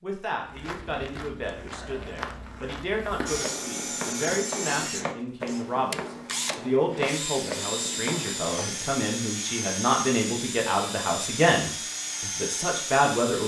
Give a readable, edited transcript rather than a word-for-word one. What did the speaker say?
With that, the youth got into a bed which stood there, but he dared not go to sleep, and very soon after in came the robbers. So the old dame told them how a stranger fellow had come in whom she had not been able to get out of the house again, that such bad weather